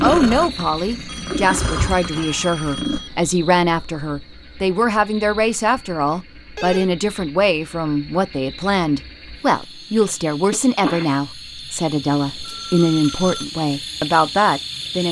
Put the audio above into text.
Oh no, Polly, Jasper tried to reassure her as he ran after her. They were having their race after all, but in a different way from what they had planned. Well, you'll stare worse than ever now, said Adela, in an important way. About that,